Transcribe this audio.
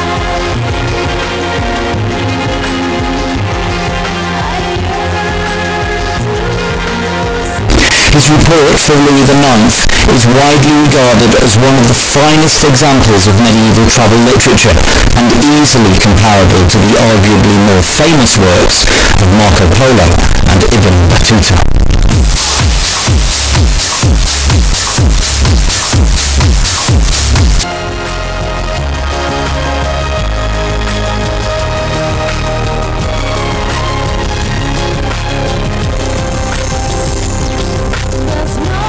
His report for Louis IX is widely regarded as one of the finest examples of medieval travel literature, and easily comparable to the arguably more famous works of Marco Polo and Ibn Battuta.